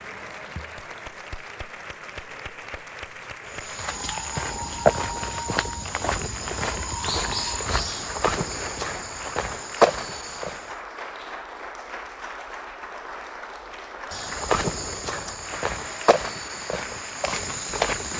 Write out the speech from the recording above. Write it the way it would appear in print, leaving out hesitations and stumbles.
(no speech)